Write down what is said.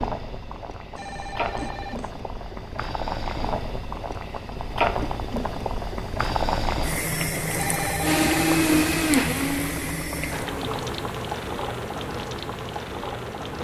(no speech)